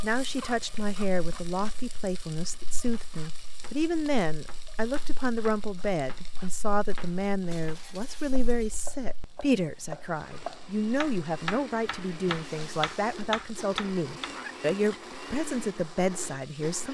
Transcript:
Now she touched my hair with a lofty playfulness that soothed me. But even then, I looked upon the rumpled bed and saw that the man there was really very sick. "Peters," I cried, "you know you have no right to be doing things like that without consulting me. Your presence at the bedside here is